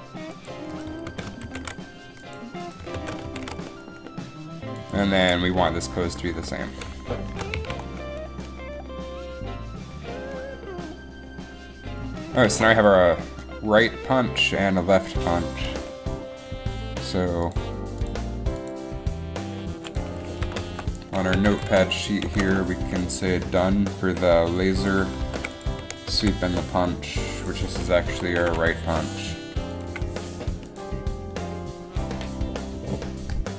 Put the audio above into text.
And then we want this pose to be the same. Oh, so now we have our right punch and a left punch. So on our notepad sheet here, we can say done for the laser sweep and the punch, which this is actually our right punch.